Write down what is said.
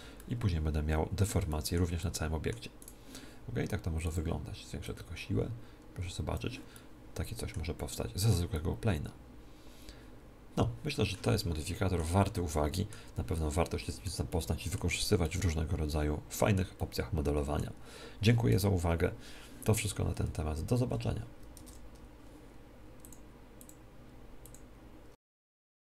i później będę miał deformację również na całym obiekcie. Ok, tak to może wyglądać. Zwiększę tylko siłę. Proszę zobaczyć, takie coś może powstać ze zwykłego plane'a. No, myślę, że to jest modyfikator warty uwagi. Na pewno warto się z nim zapoznać i wykorzystywać w różnego rodzaju fajnych opcjach modelowania. Dziękuję za uwagę. To wszystko na ten temat. Do zobaczenia.